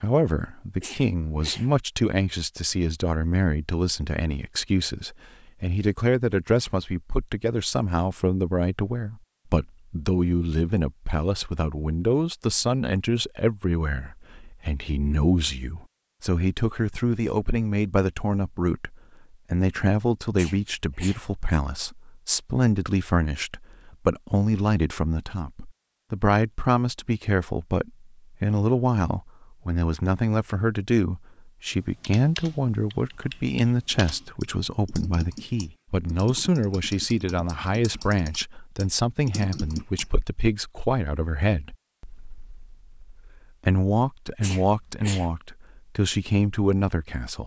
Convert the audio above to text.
However, the king was much too anxious to see his daughter married to listen to any excuses, and he declared that a dress must be put together somehow for the bride to wear. 'But though you live in a palace without windows, the sun enters everywhere, and he knows you.' So he took her through the opening made by the torn up root, and they travelled till they reached a beautiful palace, splendidly furnished, but only lighted from the top. The bride promised to be careful, but in a little while, when there was nothing left for her to do, she began to wonder what could be in the chest which was opened by the key. But no sooner was she seated on the highest branch than something happened which put the pigs quite out of her head, and walked till she came to another castle.